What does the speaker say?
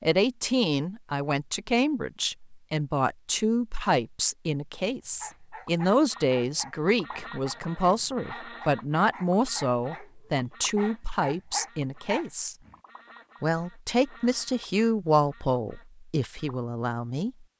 At 18, I went to Cambridge and bought 2 pipes in a case. In those days, Greek was compulsory, but not more so than 2 pipes in a case. Well, take Mr. Hugh Walpole, if he will allow me.